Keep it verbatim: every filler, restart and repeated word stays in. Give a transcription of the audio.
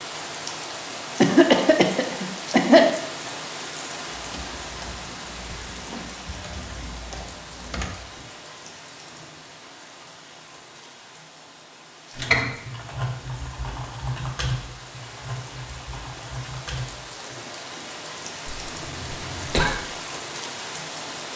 (no speech)